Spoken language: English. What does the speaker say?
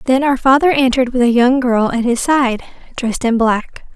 Then our father entered with a young girl at his side, dressed in black.